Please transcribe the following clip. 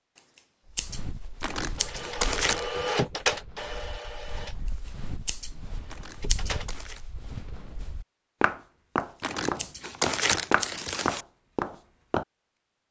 (no speech)